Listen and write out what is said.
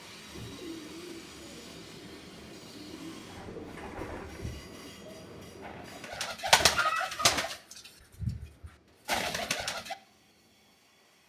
(no speech)